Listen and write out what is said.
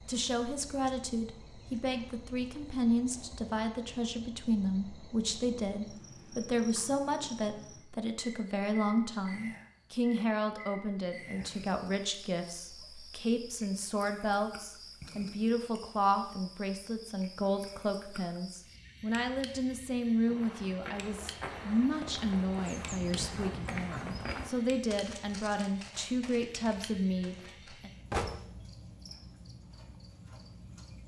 To show his gratitude, he begged the 3 companions to divide the treasure between them, which they did, but there was so much of it that it took a very long time. King Harold opened it and took out rich gifts, capes and sword belts, and beautiful cloth and bracelets and gold cloak pins. When I lived in the same room with you, I was much annoyed by your squeaky horn. So they did, and brought in 2 great tubs of mead